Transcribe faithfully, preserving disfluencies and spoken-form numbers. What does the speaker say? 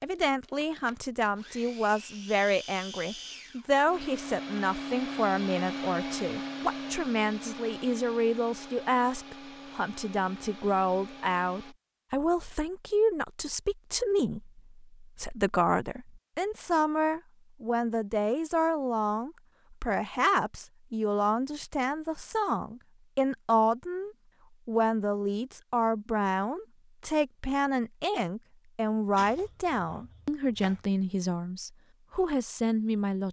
Evidently, Humpty Dumpty was very angry, though he said nothing for a minute or two. "What tremendously easy riddles you ask," Humpty Dumpty growled out. "I will thank you not to speak to me," said the garter. "In summer, when the days are long, perhaps you'll understand the song. In autumn, when the leaves are brown, take pen and ink and write it down." Her gently in his arms. "Who has sent me my lot